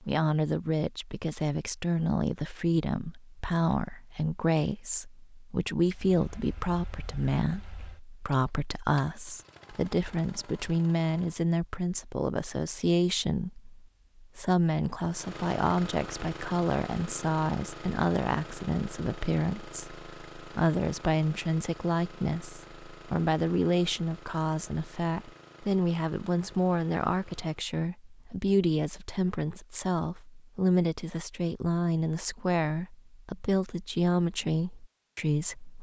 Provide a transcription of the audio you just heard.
We honor the rich because they have externally the freedom, power, and grace which we feel to be proper to man, proper to us. The difference between men is in their principle of association. Some men classify objects by color and size and other accidents of appearance, others by intrinsic likeness, or by the relation of cause and effect. Then we have it once more in their architecture, a beauty as of temperance itself, limited to the straight line and the square, a built geometry, trees